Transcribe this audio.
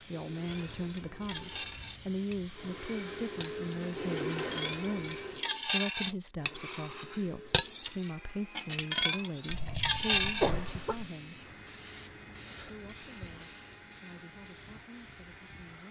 The old man returned to the cottage, and the youth, with little difference from those he had used in the morning, directed his steps across the fields, came up hastily to the lady, who, when she saw him, threw up the lid, and I beheld a countenance that had become